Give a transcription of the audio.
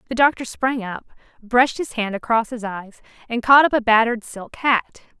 The doctor sprang up, brushed his hand across his eyes, and caught up a battered silk hat.